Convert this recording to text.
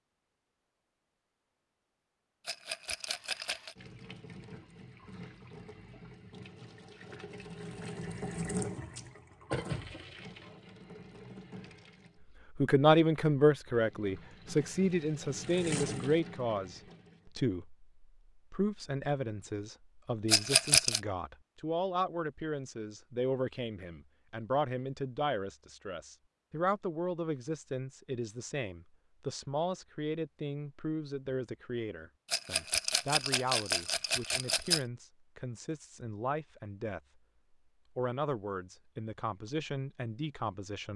who could not even converse correctly, succeeded in sustaining this great cause. 2. Proofs and evidences of the existence of God. To all outward appearances, they overcame him, and brought him into direst distress. Throughout the world of existence, it is the same. The smallest created thing proves that there is a creator. That reality, which in appearance consists in life and death, or in other words, in the composition and decomposition